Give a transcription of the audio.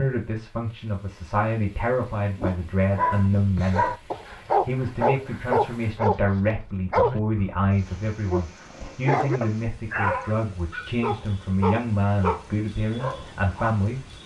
the dysfunction of a society terrified by the dread unknown menace. He was to make the transformation directly before the eyes of everyone, using the mythical drug which changed him from a young man of good appearance and family